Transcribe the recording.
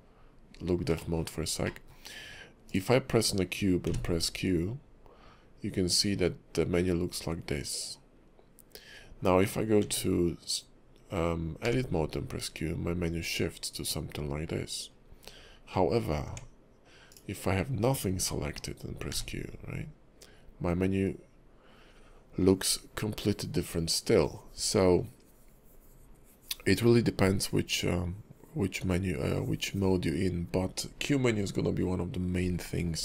look def mode for a sec. If I press on the cube and press Q, you can see that the menu looks like this. Now if I go to edit mode and press Q, my menu shifts to something like this. However, if I have nothing selected and press Q, right, my menu looks completely different still. So it really depends which mode you're in, but Q menu is going to be one of the main things